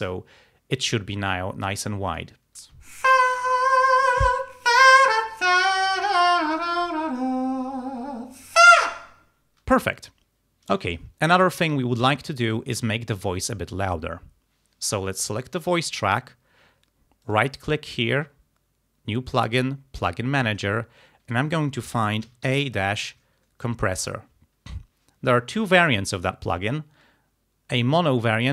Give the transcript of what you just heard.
So it should be now nice and wide. Perfect. Okay, another thing we would like to do is make the voice a bit louder. So let's select the voice track, right-click here, new plugin, Plugin Manager, and I'm going to find A-Compressor. There are two variants of that plugin, a mono variant